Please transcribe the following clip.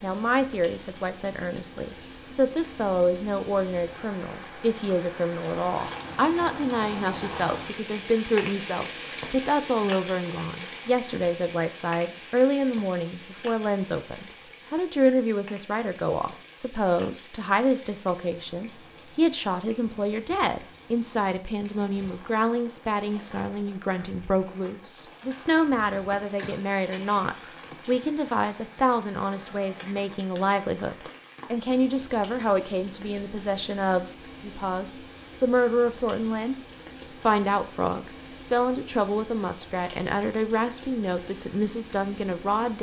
Now my theory, said Whiteside earnestly, is that this fellow is no ordinary criminal, if he is a criminal at all. I'm not denying how she felt, because I've been through it myself, but that's all over and gone. Yesterday, said Whiteside, early in the morning, before Lens opened. How did your interview with Miss Rider go off? Suppose, to hide his defalcations, he had shot his employer dead. Inside, a pandemonium of growling, spatting, snarling, and grunting broke loose. It's no matter whether they get married or not. We can devise 1,000 honest ways of making a livelihood. And can you discover how it came to be in the possession of, he paused, the murderer of Thornton Lyne? Find out, Frog. Fell into trouble with a muskrat and uttered a rasping note that sent Mrs. Duncan a raw